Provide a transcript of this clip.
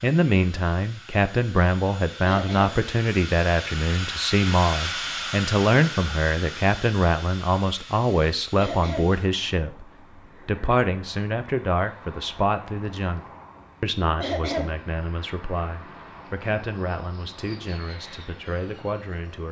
In the meantime, Captain Bramble had found an opportunity that afternoon to see Maud, and to learn from her that Captain Rattlin almost always slept on board his ship, departing soon after dark for the spot through the jungle. "Of course not," was the magnanimous reply, for Captain Rattlin was too generous to betray the quadroon to her